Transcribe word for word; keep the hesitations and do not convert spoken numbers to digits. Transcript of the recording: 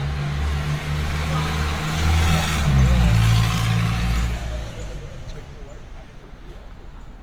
(no speech)